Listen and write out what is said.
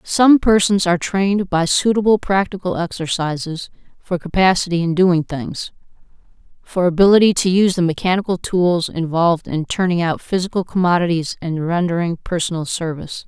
Some persons are trained by suitable practical exercises for capacity in doing things, for ability to use the mechanical tools involved in turning out physical commodities and rendering personal service.